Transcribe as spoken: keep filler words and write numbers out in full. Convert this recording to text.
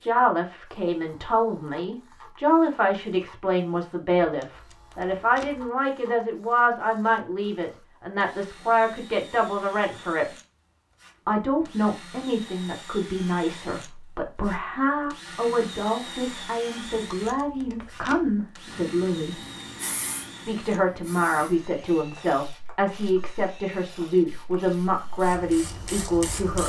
Jolliffe came and told me. Jolliffe, I should explain, was the bailiff. That if I didn't like it as it was, I might leave it, and that the squire could get double the rent for it. I don't know anything that could be nicer, but perhaps, oh Adolphus, I am so glad you've come, said Lily. Speak to her tomorrow, he said to himself, as he accepted her salute with a mock gravity equal to her